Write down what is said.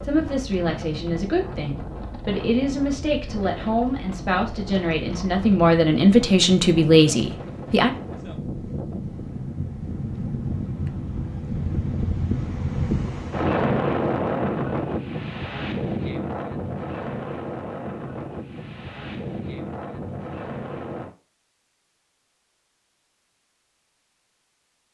Some of this relaxation is a good thing, but it is a mistake to let home and spouse degenerate into nothing more than an invitation to be lazy.